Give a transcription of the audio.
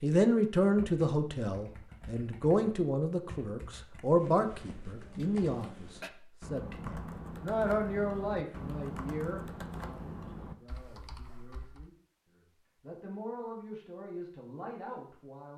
He then returned to the hotel and, going to one of the clerks or barkeeper in the office, said, "Not on your life, my dear. That the moral of your story is to light out while